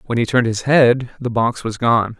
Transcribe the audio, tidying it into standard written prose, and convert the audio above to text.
When he turned his head, the box was gone.